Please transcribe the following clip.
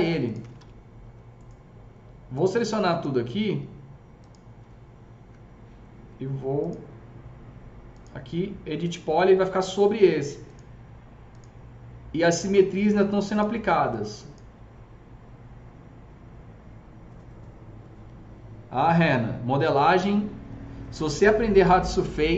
ele. Vou selecionar tudo aqui e vou aqui, Edit Poly, vai ficar sobre esse. E as simetrias ainda estão sendo aplicadas. Ah, Rena, modelagem, se você aprender Hard Surface,